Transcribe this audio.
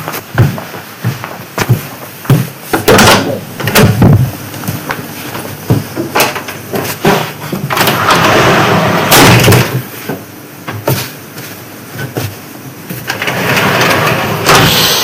(no speech)